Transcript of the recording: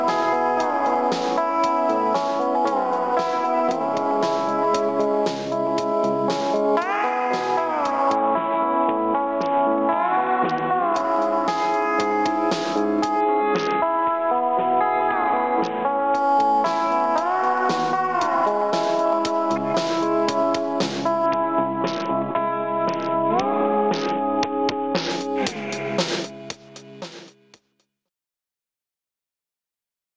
(no speech)